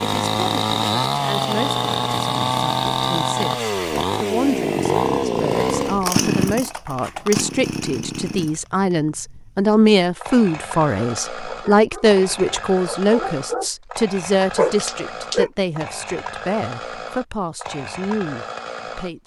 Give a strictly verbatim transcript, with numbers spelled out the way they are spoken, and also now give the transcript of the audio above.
It is probable that, as most parts of the subject consists, the wanderings of these birds are, for the most part, restricted to these islands, and are mere food forays, like those which cause locusts to desert a district that they have stripped bare for pastures new.